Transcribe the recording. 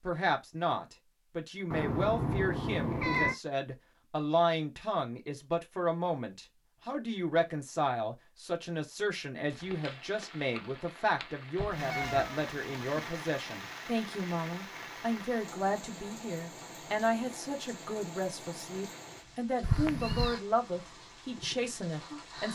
Perhaps not, but you may well fear him who has said, "A lying tongue is but for a moment." How do you reconcile such an assertion as you have just made with the fact of your having that letter in your possession? Thank you, Mamma. I'm very glad to be here, and I had such a good restful sleep, and that whom the Lord loveth, he chasteneth, and